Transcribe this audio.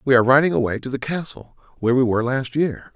We are riding away to the castle where we were last year.